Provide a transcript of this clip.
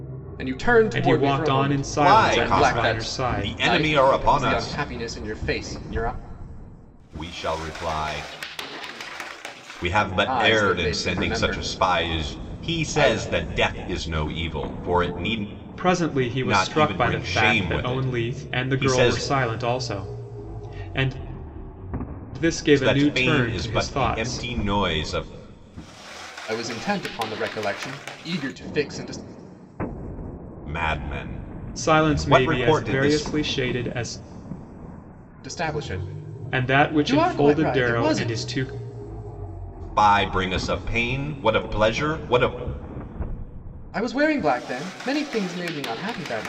And you turned toward me. And you walked on in silence at Miss Ryder's side. The enemy are upon us. The unhappiness in your face. You're up. We shall reply. We have but erred in sending such a spy as he says that death is no evil, for it need. Presently he was struck by the fact that Owen Leith and the girl were silent also. And this gave a new turn to his thoughts. The empty noise of. I was intent upon the recollection, eager to fix and madmen. Silence may be as variously shaded as. Establish it. And that which enfolded Darrow and his two. Spy bring us of pain, what of pleasure, what of. I was wearing black then. Many things made me unhappy that